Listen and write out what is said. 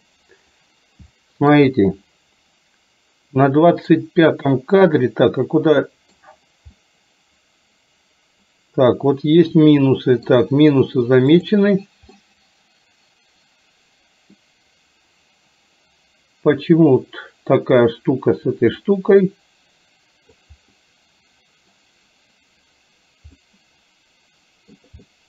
Смотрите, на 25-м кадре, так, а куда? Так, вот есть минусы. Так, минусы замечены. Почему такая штука с этой штукой?